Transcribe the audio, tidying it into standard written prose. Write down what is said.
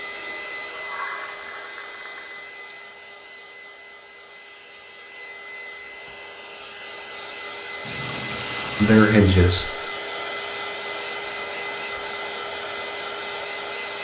Their hinges.